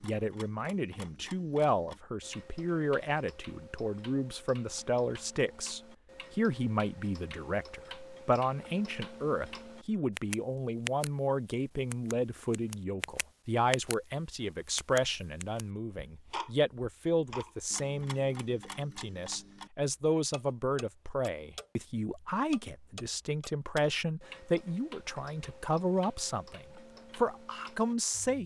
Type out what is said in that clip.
yet it reminded him too well of her superior attitude toward rubes from the stellar Styx. Here he might be the director, but on ancient Earth, he would be only one more gaping, lead-footed yokel. The eyes were empty of expression and unmoving, yet were filled with the same negative emptiness as those of a bird of prey. With you, I get the distinct impression that you were trying to cover up something. For Occam's sake,